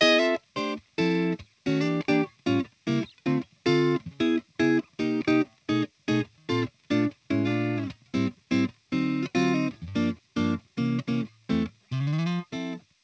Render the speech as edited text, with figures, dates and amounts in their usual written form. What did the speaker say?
(no speech)